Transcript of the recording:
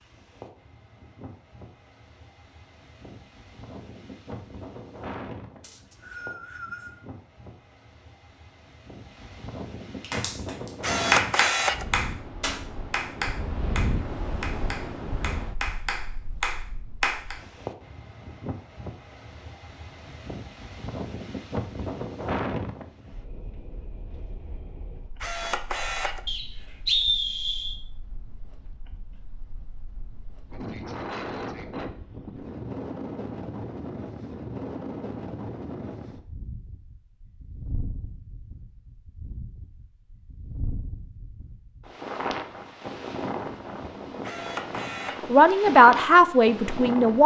running about halfway between the